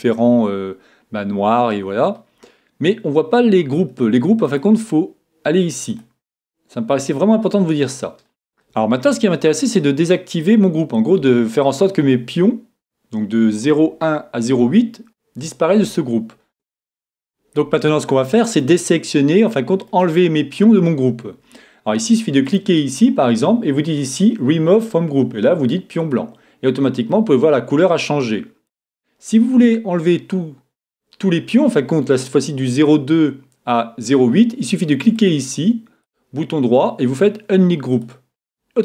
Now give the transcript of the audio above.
différents manoirs, et voilà. Mais on ne voit pas les groupes. Les groupes, en fin de compte, il faut aller ici. Ça me paraissait vraiment important de vous dire ça. Alors maintenant, ce qui m'intéressait, c'est de désactiver mon groupe. En gros, de faire en sorte que mes pions, donc de 0,1 à 0,8, disparaissent de ce groupe. Donc maintenant, ce qu'on va faire, c'est désélectionner, en fin de compte, enlever mes pions de mon groupe. Alors ici, il suffit de cliquer ici, par exemple, et vous dites ici « Remove from group ». Et là, vous dites « pion blanc ». Et automatiquement, vous pouvez voir la couleur a changé. Si vous voulez enlever tous les pions, en fin de compte, là, cette fois-ci du 0,2 à 0,8, il suffit de cliquer ici, bouton droit, et vous faites Unlink Group.